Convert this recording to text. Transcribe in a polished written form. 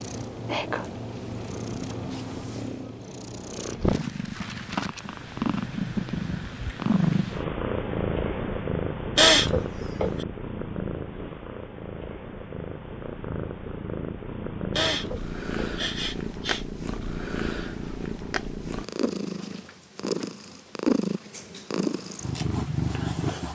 Ecco.